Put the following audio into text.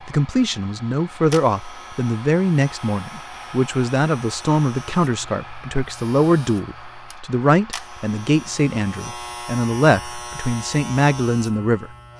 The completion was no further off than the very next morning, which was that of the storm of the counterscarp betwixt the lower Doul, to the right and the Gate St. Andrew, and on the left between St. Magdalen's and the river.